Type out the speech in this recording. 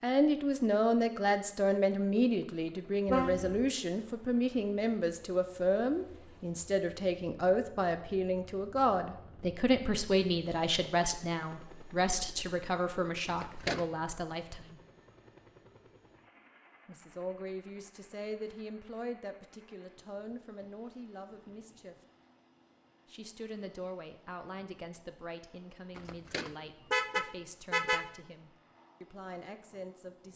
And it was known that Gladstone meant immediately to bring in a resolution for permitting members to affirm instead of taking oath by appealing to a god. They couldn't persuade me that I should rest now. Rest to recover from a shock that will last a lifetime. Mrs. Orgreave used to say that he employed that particular tone from a naughty love of mischief. She stood in the doorway, outlined against the bright incoming midday light, her face turned back to him. Reply in accents of